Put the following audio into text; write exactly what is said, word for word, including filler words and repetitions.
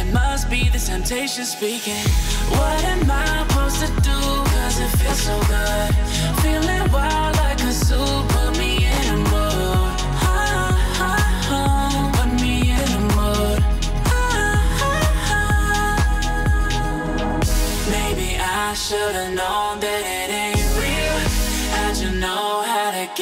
It must be the temptation speaking. What am I supposed to do? Cause it feels so good. Feeling wild like a zoo. Put me in a mood. Ah, ah, ah. Put me in a mood. Ah, ah, ah. Maybe I should've known that it ain't real. How'd you know how to get